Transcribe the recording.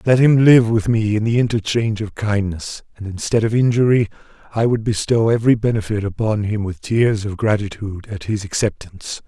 Let him live with me in the interchange of kindness, and instead of injury, I would bestow every benefit upon him with tears of gratitude at his acceptance.